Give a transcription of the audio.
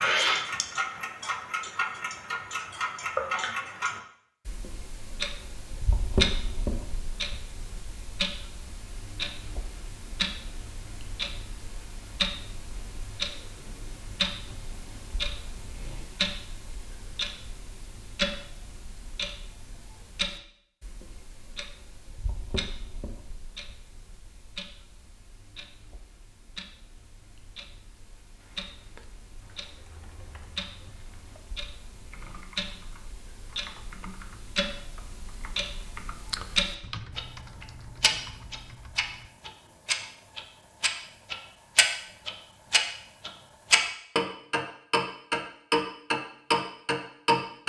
(no speech)